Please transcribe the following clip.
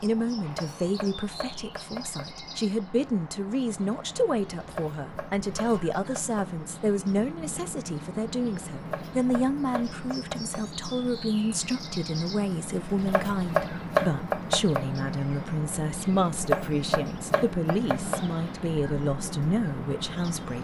In a moment of vaguely prophetic foresight, she had bidden Therese not to wait up for her, and to tell the other servants there was no necessity for their doing so. Then the young man proved himself tolerably instructed in the ways of womankind. But surely Madame the Princess must appreciate the police might be at a loss to know which housebreaker